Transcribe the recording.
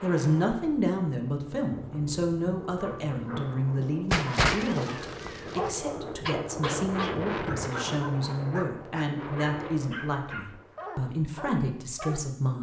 There is nothing down there but film, and so no other errand to bring the leading man to the boat, except to get some scenes or pieces showing his own work, and that isn't likely. But in frantic distress of mind,